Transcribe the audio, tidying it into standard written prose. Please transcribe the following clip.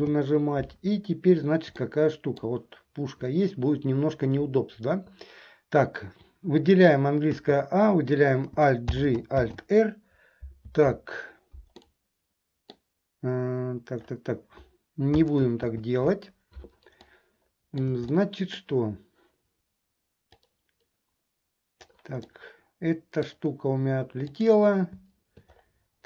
нажимать. И теперь, значит, какая штука. Вот пушка есть, будет немножко неудобство, да? Так, выделяем английское А, выделяем Alt-G, Alt-R. Так, так. Не будем так делать. Значит, что? Так, эта штука у меня отлетела.